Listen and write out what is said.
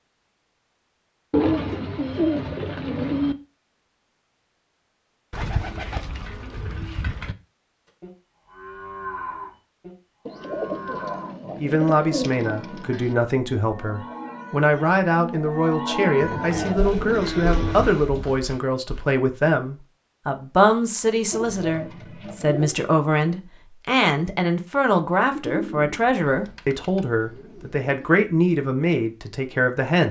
Even Labismena could do nothing to help her. When I ride out in the royal chariot, I see little girls who have other little boys and girls to play with them. A bum city solicitor, said Mr. Overend, and an infernal grafter for a treasurer. They told her that they had great need of a maid to take care of the hens.